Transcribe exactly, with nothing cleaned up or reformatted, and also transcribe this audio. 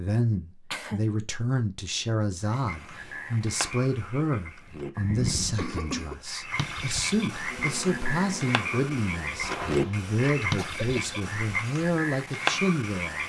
Then they returned to Scheherazade and displayed her in the second dress, a suit of surpassing goodliness, and veiled her face with her hair like a chin veil.